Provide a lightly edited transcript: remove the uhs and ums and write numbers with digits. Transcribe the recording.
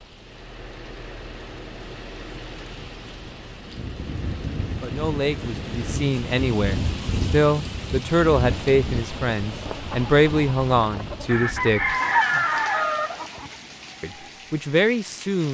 But no lake was to be seen anywhere. Still, the Turtle had faith in his friends, and bravely hung on to the stick, which very soon